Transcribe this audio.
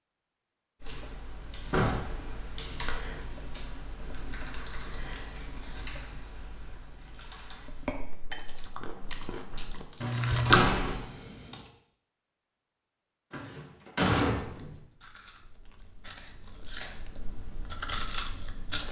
(no speech)